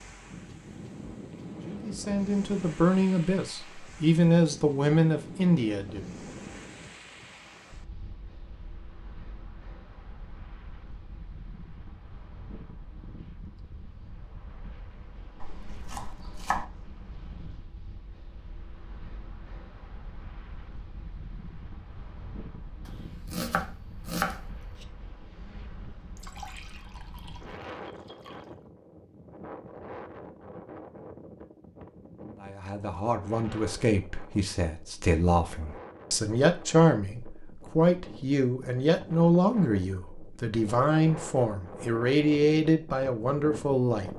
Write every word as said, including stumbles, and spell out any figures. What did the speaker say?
Do descend into the burning abyss, even as the women of India do. I had a hard run to escape, he said, still laughing. And yet charming, quite you and yet no longer you, the divine form irradiated by a wonderful light.